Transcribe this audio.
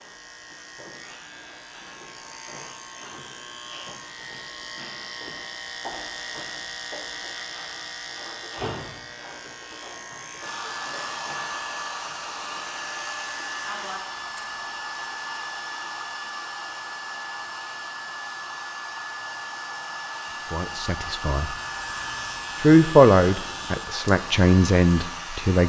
Agua. Quite satisfied. Drew followed at the slack chain's end till they